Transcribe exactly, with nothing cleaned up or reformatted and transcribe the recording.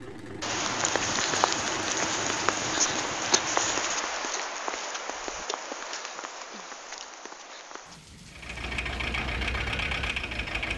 (no speech)